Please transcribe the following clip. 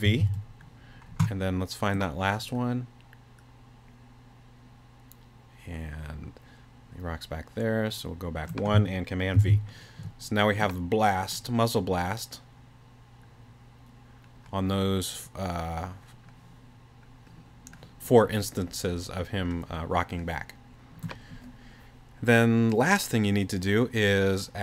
V. And then let's find that last one. And the rock's back there, so we'll go back 1 and Command V. So now we have the blast, muzzle blast, on those 4 instances of him rocking back. Then last thing you need to do is